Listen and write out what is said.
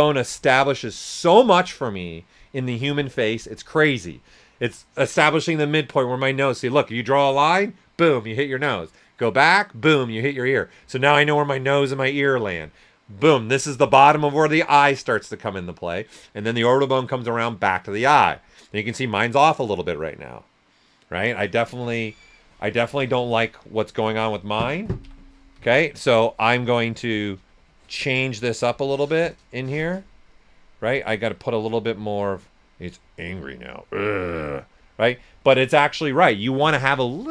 establishes so much for me in the human face. It's crazy. It's establishing the midpoint where my nose, see, look, you draw a line, boom, you hit your nose. Go back, boom, you hit your ear. So now I know where my nose and my ear land. Boom, this is the bottom of where the eye starts to come into play. And then the orbital bone comes around back to the eye. And you can see mine's off a little bit right now. Right? I definitely don't like what's going on with mine. Okay, so I'm going to change this up a little bit in here. Right? I got to put a little bit more of, it's angry now. Ugh. Right? But it's actually right. You want to have a